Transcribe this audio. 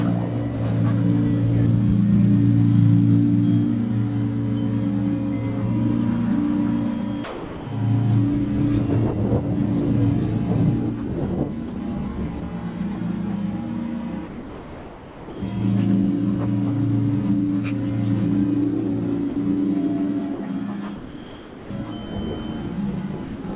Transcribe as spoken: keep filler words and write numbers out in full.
(no speech)